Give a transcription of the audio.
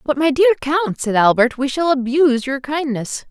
"But my dear Count," said Albert, "we shall abuse your kindness."